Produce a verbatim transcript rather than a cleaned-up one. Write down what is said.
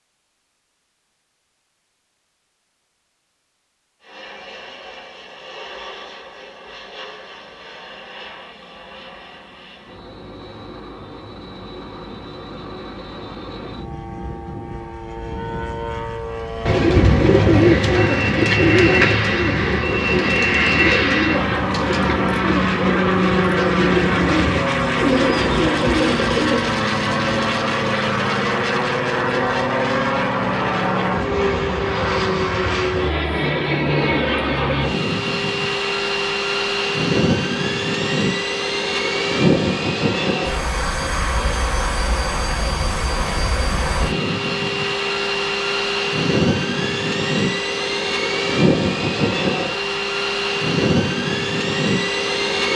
(no speech)